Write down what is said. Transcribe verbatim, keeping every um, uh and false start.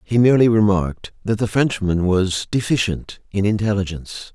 He merely remarked that the Frenchman was deficient in intelligence.